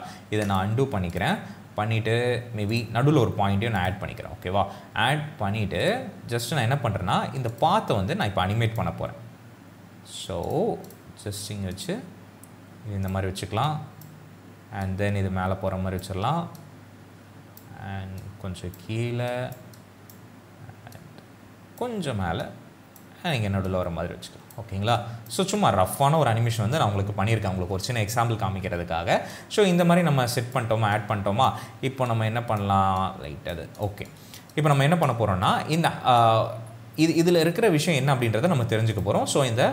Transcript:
இதை நான் அன்டூ பண்ணிக்கிறேன். பண்ணிவிட்டு மேபி நடுவில் ஒரு பாயிண்ட்டையும் நான் ஆட் பண்ணிக்கிறேன். ஓகேவா? ஆட் பண்ணிவிட்டு ஜஸ்ட் நான் என்ன பண்ணுறேன்னா இந்த பாத்தை வந்து நான் இப்போ அனிமேட் பண்ண போகிறேன். ஸோ ஜஸ்ட் இங்கே வச்சு இந்த மாதிரி வச்சுக்கலாம். அண்ட் தென் இது மேலே போகிற மாதிரி வச்சிடலாம். அண்ட் கொஞ்சம் கீழே கொஞ்சம் மேலே இங்கே நடுவில் வர மாதிரி வச்சுக்கலாம். ஓகேங்களா? ஸோ சும்மா ரஃப்பான ஒரு அனிமேஷன் வந்து நான் உங்களுக்கு பண்ணியிருக்கேன், உங்களுக்கு ஒரு சின்ன எக்ஸாம்பிள் காமிக்கிறதுக்காக. ஸோ இந்த மாதிரி நம்ம செட் பண்ணிட்டோமா, ஆட் பண்ணிட்டோமா. இப்போ நம்ம என்ன பண்ணலாம், ரைட் அது ஓகே. இப்போ நம்ம என்ன பண்ண போகிறோம்னா இந்த இதில் இருக்கிற விஷயம் என்ன அப்படின்றத நம்ம தெரிஞ்சுக்க போகிறோம். ஸோ இந்த